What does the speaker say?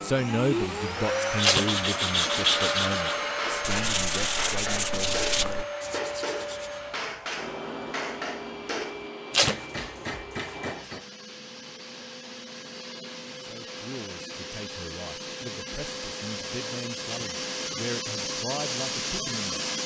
So noble did Dot's kangaroo look in that desperate moment, standing erect, waiting for her prey. So cruel as to take her life was the precipice near Dead Man's Gully, where it had cried like a pickaninny.